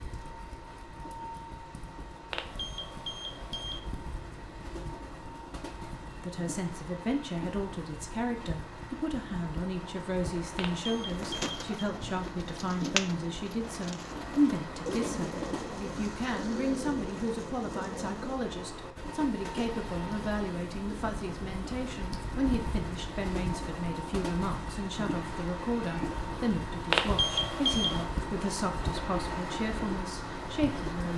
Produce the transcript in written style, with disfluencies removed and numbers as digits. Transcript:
But her sense of adventure had altered its character. She put a hand on each of Rosie's thin shoulders. She felt sharply defined bones as she did so, and bent to kiss her. If you can, bring somebody who's a qualified psychologist, somebody capable of evaluating the Fuzzy's mentation. When he had finished, Ben Rainsford made a few remarks and shut off the recorder, then looked at his watch. His he laughed with the softest possible cheerfulness, shaking